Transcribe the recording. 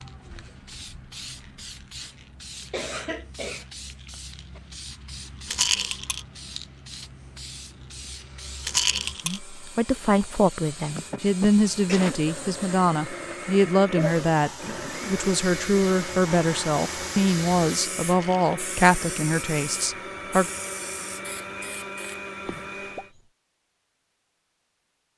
Or to find fault with them. Hidden in his divinity, his Madonna, he had loved in her that which was her truer or better self. Jean was, above all, Catholic in her tastes.